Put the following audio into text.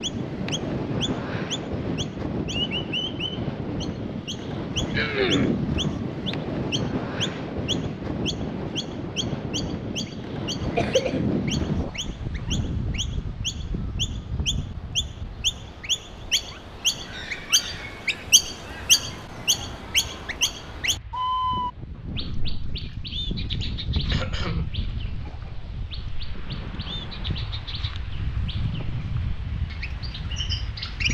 (no speech)